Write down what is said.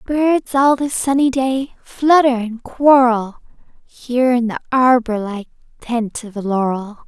Birds all the sunny day flutter and quarrel here in the arbor-like tent of a laurel.